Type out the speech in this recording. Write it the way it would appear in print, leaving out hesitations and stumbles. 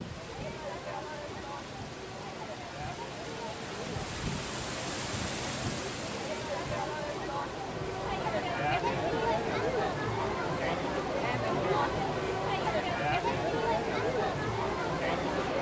(no speech)